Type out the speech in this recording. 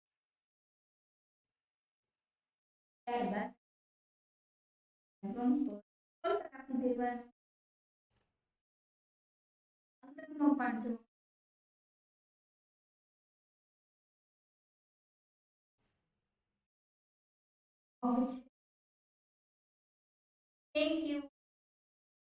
ત્યારબાદ ગમતો આપી દેવાનો અંદરનો પાંજો Thank you.